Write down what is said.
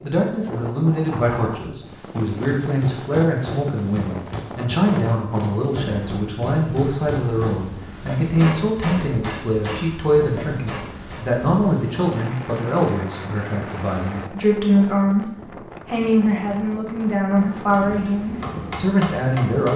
The darkness is illuminated by torches, whose weird flames flare and smoke in the wind, and shine down upon the little sheds which line both sides of the road, and contain so tempting a display of cheap toys and trinkets, that not only the children, but their elders are attracted by them. Drooped in his arms, hanging her head and looking down on her flowery hands. Servants adding their